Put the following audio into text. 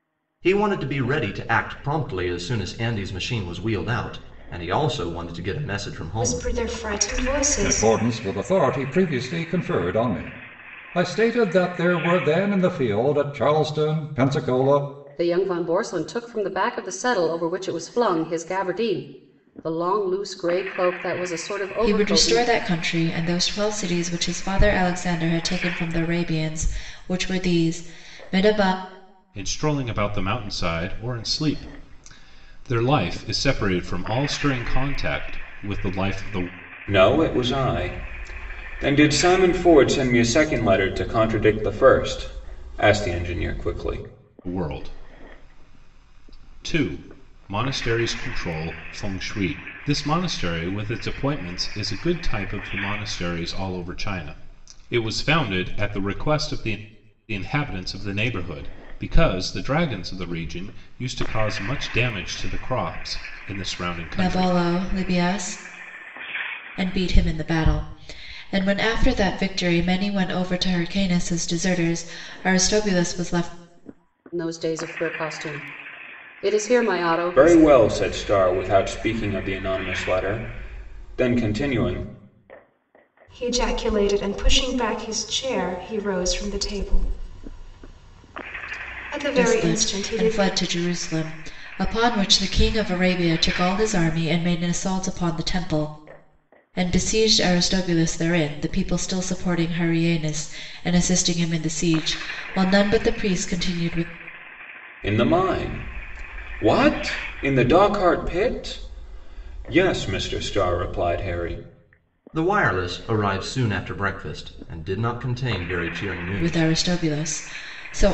He wanted to be ready to act promptly as soon as Andy's machine was wheeled out, and he also wanted to get a message from home. Whisper their frightened voices. In accordance with authority previously conferred on me, I stated that there were then in the field at Charleston, Pensacola. The young von Borselen took from the back of the settle over which it was flung his gabardine, the long, loose, grey cloak that was a sort of overcoat. He would restore that country and those 12 cities which his father Alexander had taken from the Arabians, which were these: Medaba. In strolling about the mountainside or in sleep, their life is separated from all stirring contact with the life of the... No, it was I. Then did Simon Ford send me a second letter to contradict the first? Asked the engineer quickly. World. 2. Monasteries control feng shui. This monastery with its appointments is a good type of the monasteries all over China. It was founded at the request of the inhabitants of the neighborhood, because the dragons of the region used to cause much damage to the crops in the surrounding country. Navolo Libias, and beat him in the battle. And when after that victory many went over to Hyrcanus as deserters, Aristobulus was left in those days of queer costume. It is here, my Otto. Very well, said Starr, without speaking of the anonymous letter. Then continuing, he ejaculated, and pushing back his chair, he rose from the table. At the very instant he fled to Jerusalem, upon which the king of Arabia took all his army and made an assault upon the temple, and besieged Aristobulus therein, the people still supporting Hyrcanus and assisting him in the siege, while none but the priests continued with... In the mine? What? In the Dochart pit? Yes, Mr. Starr, replied Harry. The wireless arrived soon after breakfast, and did not contain very cheering news. With Aristobulus.